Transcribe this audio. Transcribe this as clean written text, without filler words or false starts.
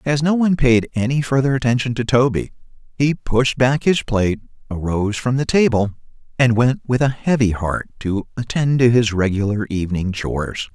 As no one paid any further attention to Toby, he pushed back his plate, arose from the table, and went with a heavy heart to attend to his regular evening chores.